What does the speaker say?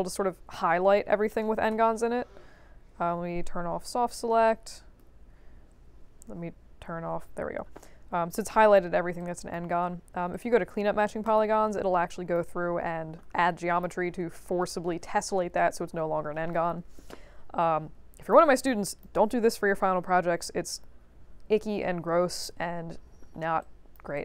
to sort of highlight everything with N-GONS in it. Let me turn off soft select. Let me turn off, there we go. So it's highlighted everything that's an N-GON. If you go to clean up matching polygons, it'll actually go through and add geometry to forcibly tessellate that so it's no longer an N-GON. If you're one of my students, don't do this for your final projects. It's icky and gross and not